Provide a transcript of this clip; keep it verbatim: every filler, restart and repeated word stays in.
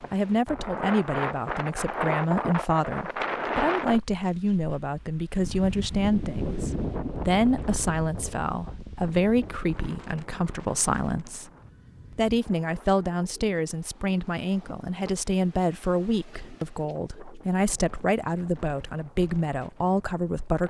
I have never told anybody about them except Grandma and Father, but I would like to have you know about them because you understand things." Then a silence fell, a very creepy, uncomfortable silence. That evening I fell downstairs and sprained my ankle and had to stay in bed for a week of gold, and I stepped right out of the boat on a big meadow all covered with buttercup